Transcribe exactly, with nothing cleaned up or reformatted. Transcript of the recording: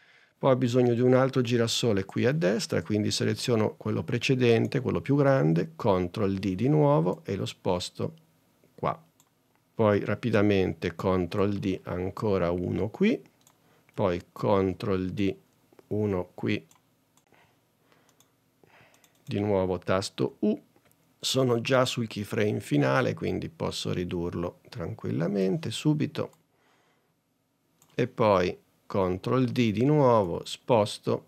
Poi ho bisogno di un altro girasole qui a destra, quindi seleziono quello precedente, quello più grande, control D di nuovo e lo sposto qua. Poi rapidamente control D ancora uno qui, poi control D uno qui, di nuovo tasto U. Sono già sul keyframe finale, quindi posso ridurlo tranquillamente subito. E poi control D di nuovo, sposto